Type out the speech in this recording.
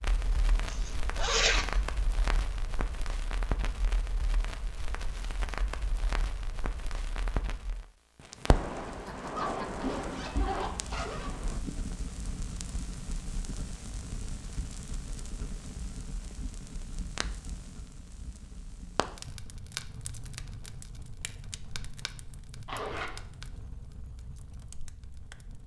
(no speech)